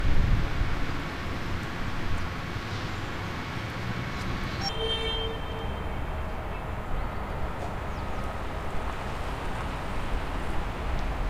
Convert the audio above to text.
(no speech)